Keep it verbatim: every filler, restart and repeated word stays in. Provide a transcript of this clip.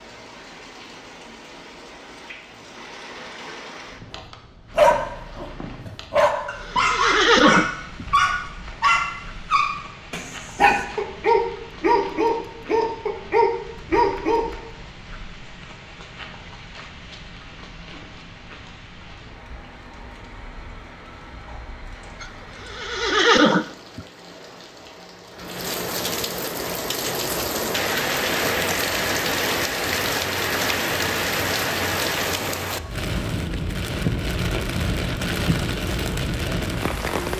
(no speech)